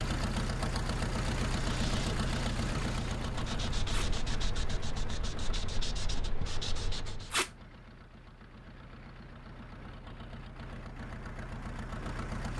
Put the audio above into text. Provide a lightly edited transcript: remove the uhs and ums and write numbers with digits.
(no speech)